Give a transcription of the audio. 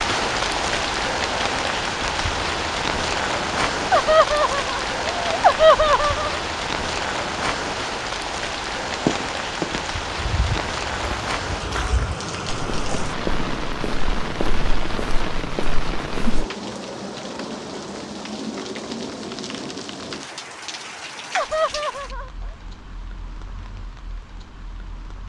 (no speech)